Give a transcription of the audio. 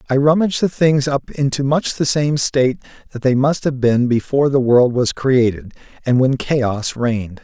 I rummaged the things up into much the same state that they must have been before the world was created, and when chaos reigned.